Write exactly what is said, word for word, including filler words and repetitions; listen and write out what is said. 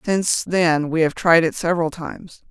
Since then, we have tried it several times.